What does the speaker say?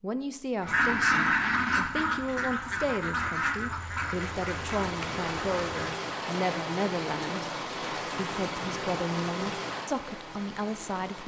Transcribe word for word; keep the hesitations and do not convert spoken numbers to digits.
When you see our station, I think you will want to stay in this country, instead of trying to find gold in Never Never Land, he said to his brother-in-law. Socket on the other side of